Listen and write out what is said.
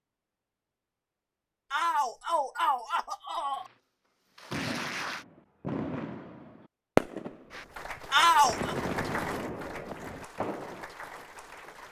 Ow! Ow! Ow! Ow! Ow! Ow!